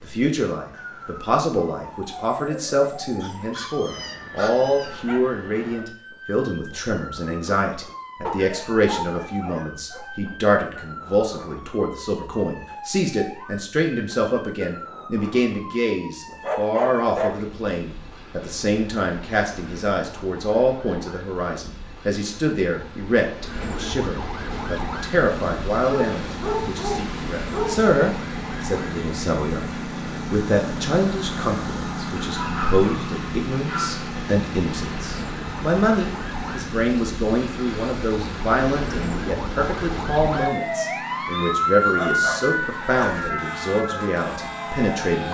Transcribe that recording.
the future life, the possible life which offered itself to him henceforth, all pure and radiant, filled him with tremors and anxiety. At the expiration of a few moments, he darted convulsively toward the silver coin, seized it, and straightened himself up again, and began to gaze far off over the plain, at the same time casting his eyes towards all points of the horizon, as he stood there erect and shivering, like a terrified wild animal which is seeking refuge. "Sir," said the little Savoyard, with that childish confidence which is composed of ignorance and innocence, "my money." His brain was going through one of those violent and yet perfectly calm moments in which reverie is so profound that it absorbs reality, penetrating